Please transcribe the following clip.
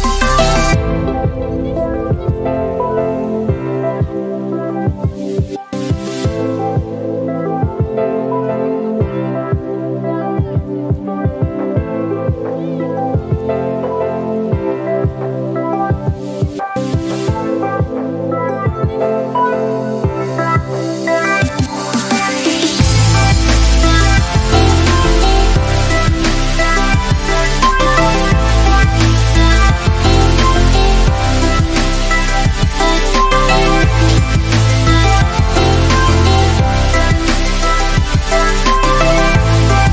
(no speech)